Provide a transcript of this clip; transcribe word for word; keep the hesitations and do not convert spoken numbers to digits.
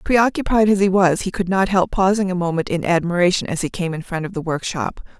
Preoccupied as he was, he could not help pausing a moment in admiration as he came in front of the workshop,